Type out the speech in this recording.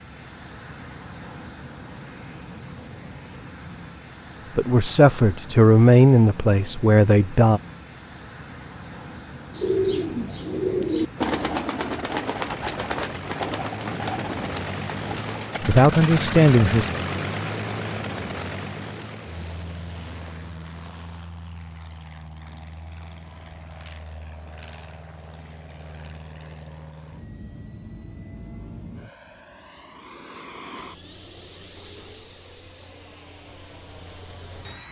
but were suffered to remain in the place where they died. Without understanding his